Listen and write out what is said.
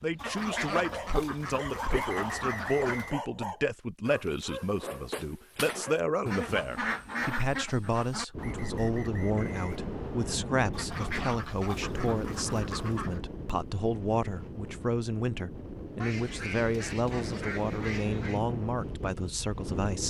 They choose to write poems on the paper instead of boring people to death with letters, as most of us do. That's their own affair. He patched her bodice, which was old and worn out, with scraps of calico which tore at the slightest movement, pot to hold water, which froze in winter, and in which the various levels of the water remained long marked by those circles of ice.